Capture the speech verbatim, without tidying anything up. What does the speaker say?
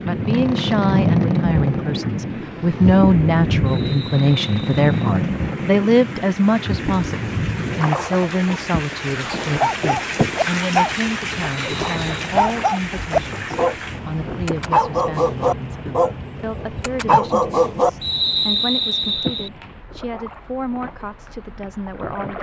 but being shy and retiring persons, with no natural inclination for their part, they lived as much as possible in the sylvan solitude of Spring Creek, and when they came to town declined all invitations on the plea of Missus Vanderlyn's health. Built a third addition to the house, and when it was completed, she added four more cots to the dozen that were already